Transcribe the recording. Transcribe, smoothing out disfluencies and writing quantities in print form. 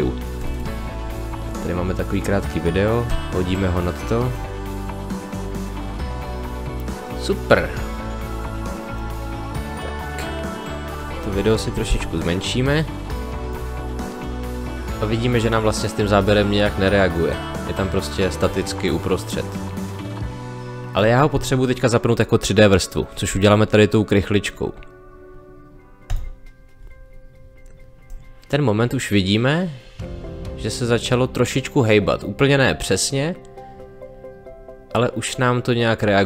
Tady máme takový krátký video, hodíme ho nad to. Super. Tak. To video si trošičku zmenšíme. A vidíme, že nám vlastně s tím záběrem nějak nereaguje. Je tam prostě staticky uprostřed. Ale já ho potřebuji teďka zapnout jako 3D vrstvu, což uděláme tady tou krychličkou. V ten moment už vidíme, že se začalo trošičku hejbat. Úplně ne přesně, ale už nám to nějak reaguje.